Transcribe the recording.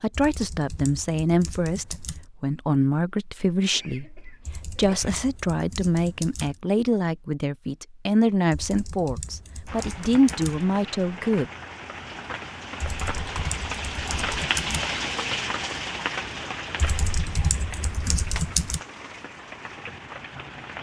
"I tried to stop them saying him first," went on Margaret feverishly, "just as I tried to make him act ladylike with their feet and their knives and forks, but it didn't do a mite of good."